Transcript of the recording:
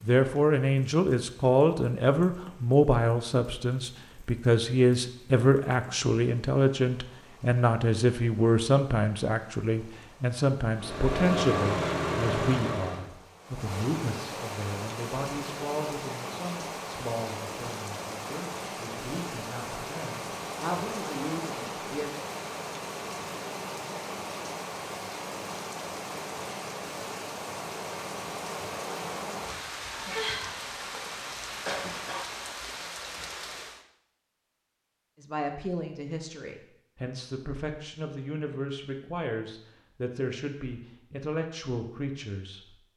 Therefore, an angel is called an ever mobile substance because he is ever actually intelligent and not as if he were sometimes actually and sometimes potentially as we are. But the movements of the heavenly bodies fall within some small determined order which we cannot comprehend. Now we believe is by appealing to history. Hence the perfection of the universe requires that there should be intellectual creatures.